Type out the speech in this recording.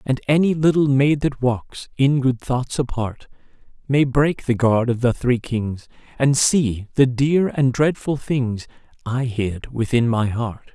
and any little maid that walks in good thoughts apart may break the guard of the 3 kings, and see the dear and dreadful things I hid within my heart.